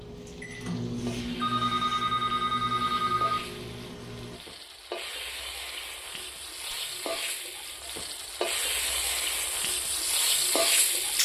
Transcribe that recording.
(no speech)